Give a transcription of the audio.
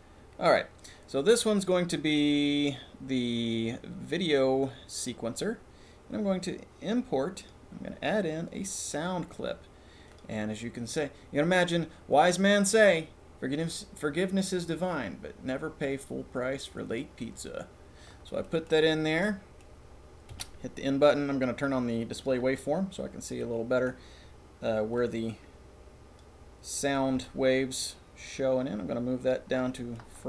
Alright, so this one's going to be the video sequencer. And I'm going to import, I'm going to add in a sound clip. And as you can say, you can imagine, wise man say, forgiveness is divine, but never pay full price for late pizza. So I put that in there, hit the end button. I'm going to turn on the display waveform so I can see a little better where the sound waves show. And I'm going to move that down to